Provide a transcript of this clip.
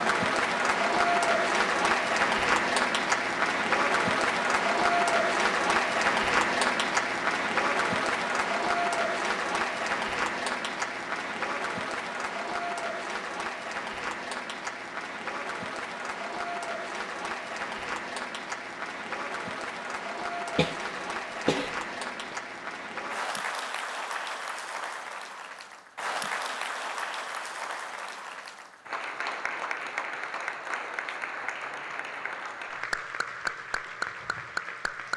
(no speech)